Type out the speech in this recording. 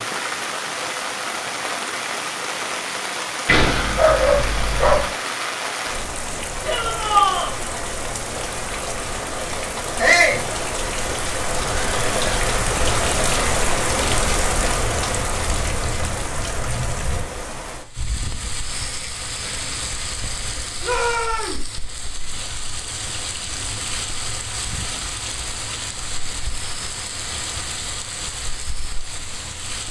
(no speech)